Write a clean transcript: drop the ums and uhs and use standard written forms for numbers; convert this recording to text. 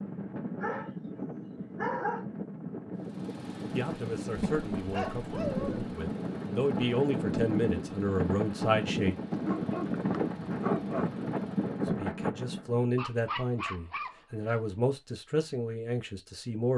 The optimists are certainly more comfortable with, though it be only for 10 minutes under a roadside shade. Speak had just flown into that pine tree, and that I was most distressingly anxious to see more